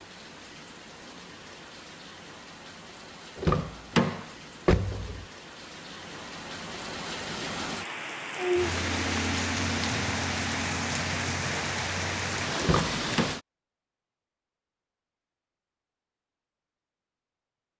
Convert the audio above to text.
(no speech)